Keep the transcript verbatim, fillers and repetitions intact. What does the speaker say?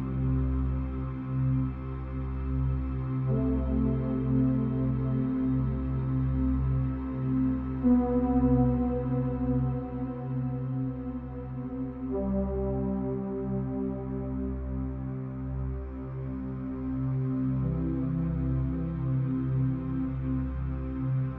(no speech)